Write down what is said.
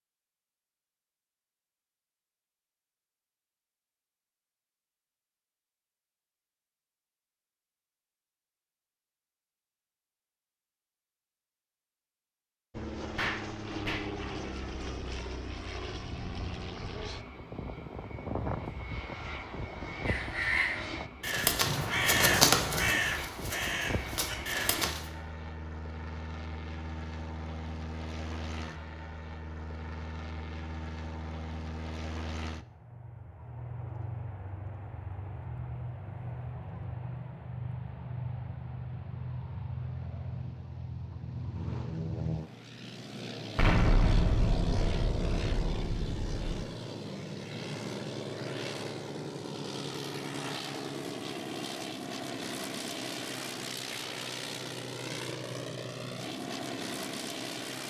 (no speech)